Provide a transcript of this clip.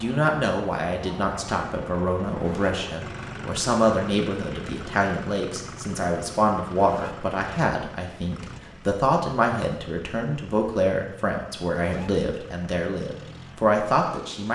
Do not know why I did not stop at Verona or Brescia, or some other neighborhood of the Italian lakes, since I was fond of water, but I had, I think, the thought in my head to return to Vauclaire, France, where I had lived, and there lived, for I thought that she might